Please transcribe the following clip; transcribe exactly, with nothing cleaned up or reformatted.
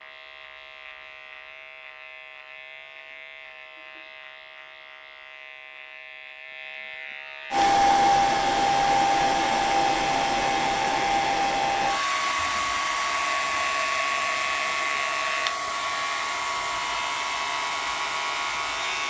(no speech)